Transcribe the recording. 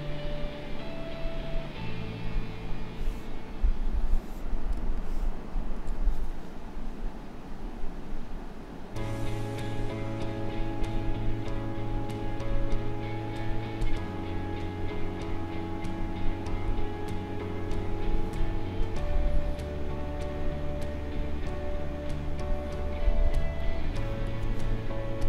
(no speech)